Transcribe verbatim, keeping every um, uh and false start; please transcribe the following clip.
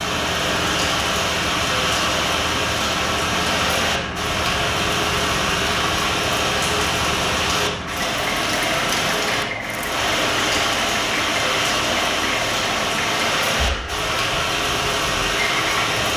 (no speech)